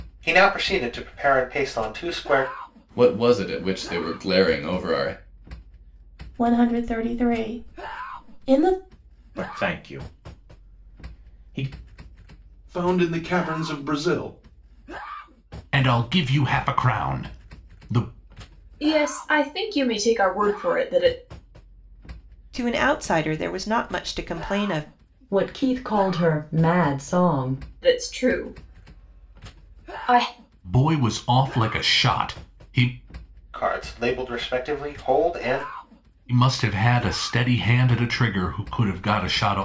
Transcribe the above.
He now proceeded to prepare and paste on 2 square... What was it at which they were glaring over our... 133. In the... But thank you. He... Found in the caverns of Brazil. And I'll give you half a crown. Yes, I think you may take our word for it that it... To an outsider, there was not much to complain of. What Keith called her mad song. That's true. Boy was off like a shot. He... Cards, labeled respectively, hold and... He must have had a steady hand at a trigger who could have got a shot